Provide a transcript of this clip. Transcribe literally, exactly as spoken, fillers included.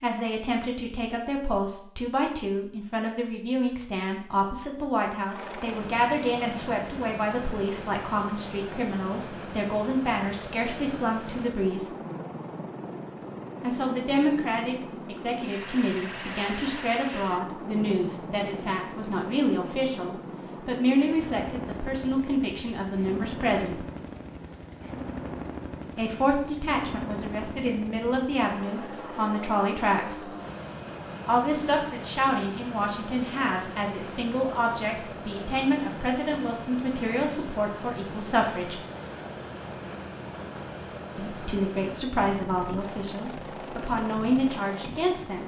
as they attempted to take up their posts two by two in front of the reviewing stand opposite the White House, they were gathered in and swept away by the police like common street criminals, their golden banners scarcely flung to the breeze. And so the Democratic Executive Committee began to spread abroad the news that its act was not really official, but merely reflected the personal conviction of the members present. A fourth detachment was arrested in the middle of the avenue on the trolley tracks. All this suffrage shouting in Washington has as its single object the attainment of President Wilson's material support for equal suffrage. To the great surprise of all the officials, upon knowing the charge against them,